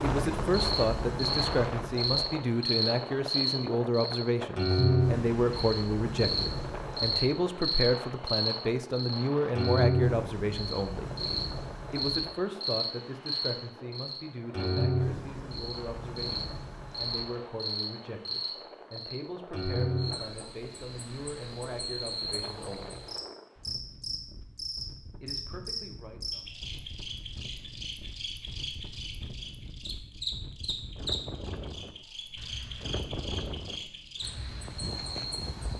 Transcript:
was at first thought that this discrepancy must be due to inaccuracies in the older observations, and they were accordingly rejected, and tables prepared for the planet based on the newer and more accurate observations only. It was at first thought that this discrepancy must be due to inaccuracies in the older observations, and they were accordingly rejected, and tables prepared for the planet based on the newer and more accurate observations only. It is perfectly right not